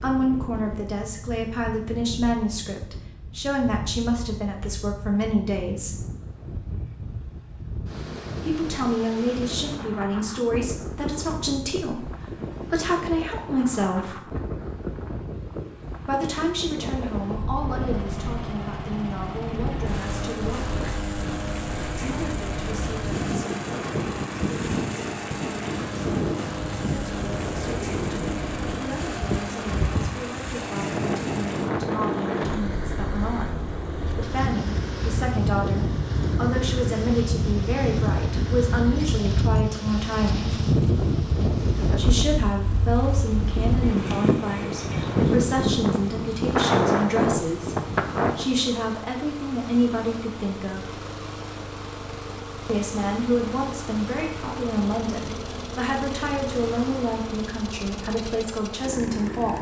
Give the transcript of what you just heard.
On one corner of the desk lay a pile of finished manuscript, showing that she must have been at this work for many days. "People tell me young ladies shouldn't be writing stories, that it's not genteel. But how can I help myself?" By the time she returned home, all London was talking about the new novel and wondering as to the author. Her mother wrote to receive an answer, but the answer the other friends and girls were electrified by taking the hot novel entertainments that went on. But Fanny, the second daughter, although she was admitted to be very bright, was unusually quiet and retiring. She should have bells and cannon and bonfires, processions and deputations and dresses. She should have everything that anybody could think of. This man who had once been very popular in London, but had retired to a lonely life in the country at a place called Chessington Hall,